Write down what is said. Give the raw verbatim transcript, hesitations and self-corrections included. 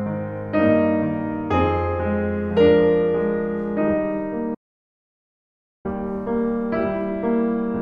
(no speech)